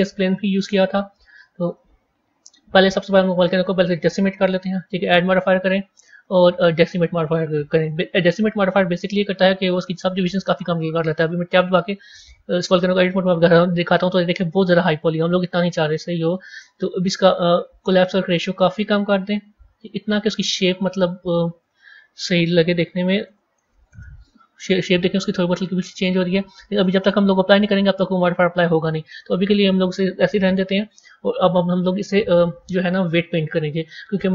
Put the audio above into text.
Explain भी use किया था। तो पहले सबसे पहले हम वोल्केनो को पहले डेसिमेट कर लेते हैं, ठीक है, ऐड मॉडिफायर करें और डेसिमेट मॉडिफायर करें। डेसिमेट मॉडिफायर बेसिकली करता है कि वो उसकी सब डिविजन्स काफी कम कर लेता है। अभी मैं टैब दबा के इस वोल्केनो का एडिट मोड में दिखाता हूँ तो देखिए बहुत ज़्यादा हाई पॉली, हम लोग इतना नहीं चाह रहे सही हो, तो अब इसका कोलैप्स और रेशियो काफ़ी कम कर दें, इतना कि उसकी शेप मतलब सही लगे देखने में। शेप देखें उसकी थोड़ी बहुत हल्की चेंज हो रही है, लेकिन अभी जब तक हम लोग अप्लाई नहीं करेंगे अब तक वो मॉडिफायर अप्लाई होगा नहीं। तो अभी के लिए हम लोग इसे ऐसे ही रहने देते हैं और अब हम लोग इसे जो है ना वेट पेंट करेंगे, क्योंकि